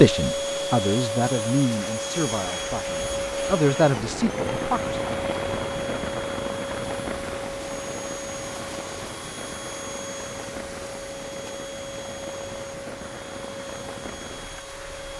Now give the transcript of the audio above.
others that of mean and servile flattery, others that of deceitful hypocrisy.